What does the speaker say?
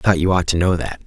Thought you ought to know that.